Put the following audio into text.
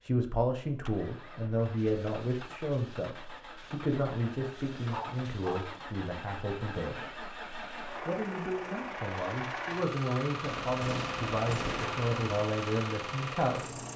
She was polishing tools, and though he had not wished to show himself, he could not resist peeping into her through the half-open door. "What are you doing now?" said Molly. It was annoying that Polynesia Devine had snorted all that air in the couch,